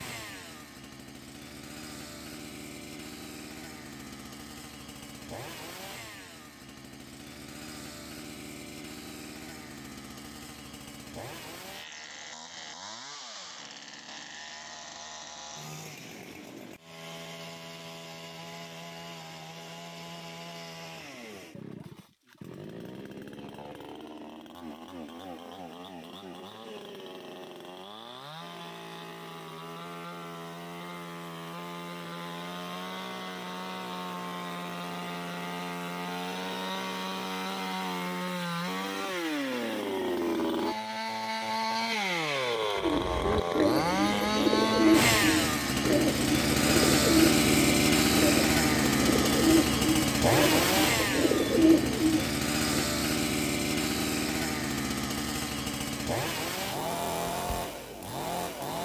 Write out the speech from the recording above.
(no speech)